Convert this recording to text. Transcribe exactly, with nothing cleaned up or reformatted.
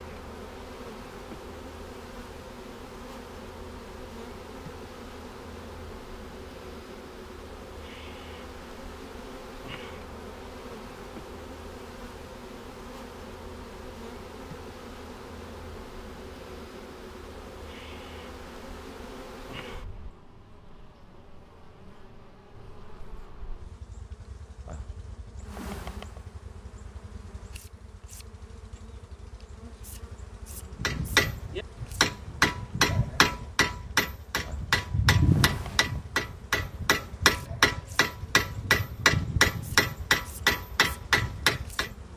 (no speech)